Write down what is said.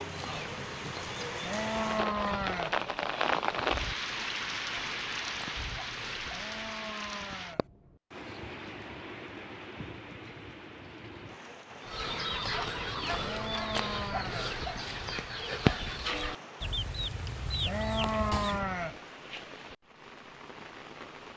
(no speech)